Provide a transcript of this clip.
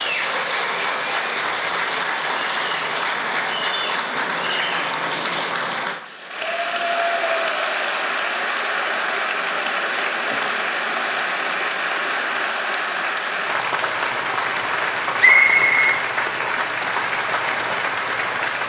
(no speech)